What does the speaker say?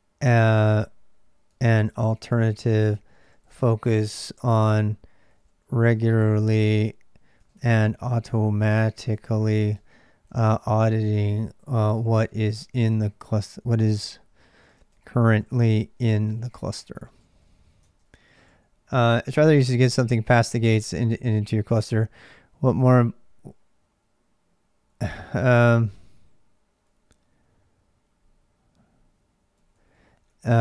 an alternative focus on regularly and automatically auditing what is in the cluster, what is currently in the cluster. It's rather easy to get something past the gates into your cluster. What more?